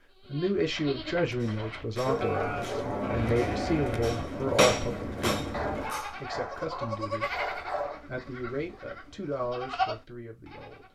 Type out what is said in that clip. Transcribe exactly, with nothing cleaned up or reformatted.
A new issue of Treasury notes was authorized and made receivable for all public funds, except custom duty, at the rate of two dollars for three of the old.